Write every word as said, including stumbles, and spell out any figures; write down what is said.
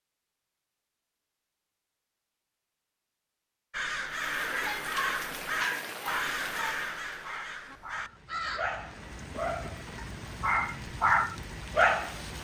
(no speech)